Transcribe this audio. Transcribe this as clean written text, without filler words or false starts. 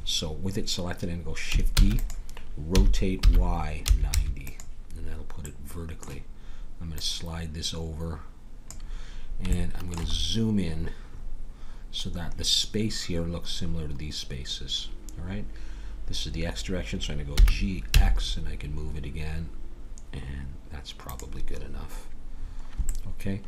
So with it selected, and go Shift D, rotate Y 90, and that'll put it vertically. I'm going to slide this over, and I'm going to zoom in so that the space here looks similar to these spaces. All right, this is the X direction, so I'm going to go GX, and I can move it again, and that's probably good enough. Okay,